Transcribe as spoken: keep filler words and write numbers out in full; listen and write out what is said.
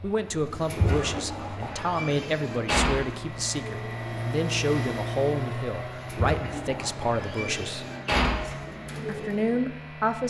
We went to a clump of bushes, and Tom made everybody swear to keep the secret, and then showed them a hole in the hill, right in the thickest part of the bushes. Afternoon, office